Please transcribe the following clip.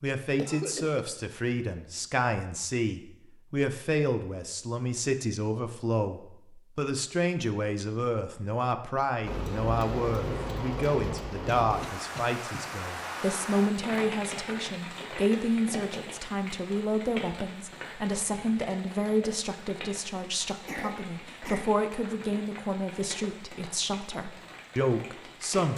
We are fated serfs to freedom, sky and sea. We have failed where slummy cities overflow. But the stranger ways of earth know our pride, know our worth. We go into the dark as fighters go. This momentary hesitation gave the insurgents time to reload their weapons, and a second and very destructive discharge struck the company before it could regain the corner of the street, its shelter. Joke, son,